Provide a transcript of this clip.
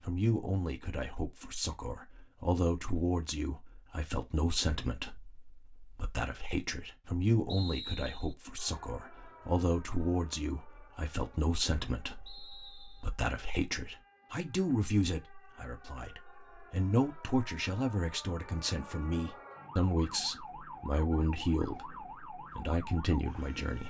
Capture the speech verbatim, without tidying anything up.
From you only could I hope for succor, although towards you I felt no sentiment but that of hatred. From you only could I hope for succor, although towards you I felt no sentiment but that of hatred. I do refuse it, I replied, and no torture shall ever extort a consent from me. Some weeks my wound healed, and I continued my journey.